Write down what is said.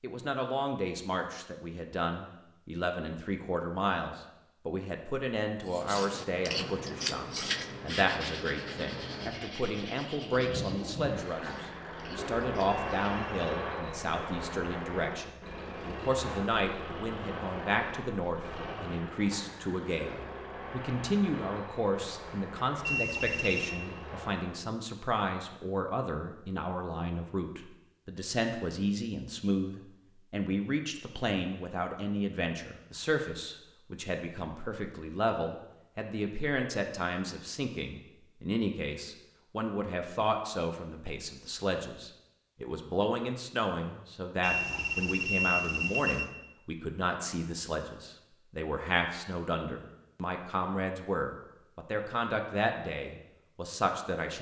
It was not a long day's march that we had done, 11 3/4 miles, but we had put an end to our stay at the butcher's shop, and that was a great thing. After putting ample brakes on the sledge runners, we started off downhill in a southeasterly direction. In the course of the night, the wind had gone back to the north and increased to a gale. We continued our course in the constant expectation of finding some surprise or other in our line of route. The descent was easy and smooth, and we reached the plain without any adventure. The surface, which had become perfectly level, had the appearance at times of sinking. In any case, one would have thought so from the pace of the sledges. It was blowing and snowing, so that when we came out in the morning, we could not see the sledges. They were half snowed under. My comrades were, but their conduct that day was such that I